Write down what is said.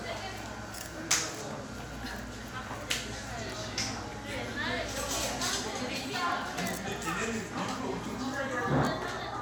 (no speech)